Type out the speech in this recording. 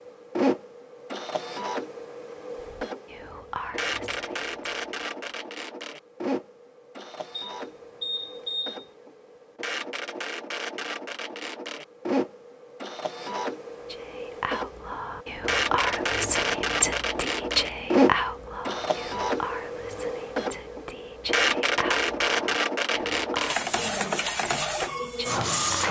You are listening DJ Outlaw. You are listening to DJ Outlaw. You are listening to DJ Outlaw. You are listening to DJ Outlaw.